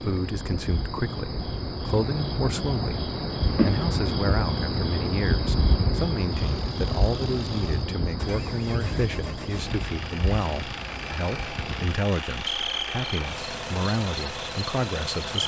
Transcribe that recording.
Food is consumed quickly, clothing more slowly, and houses wear out after many years. Some maintain that all that is needed to make workers more efficient is to feed them well. Health, intelligence, happiness, morality, and progress of society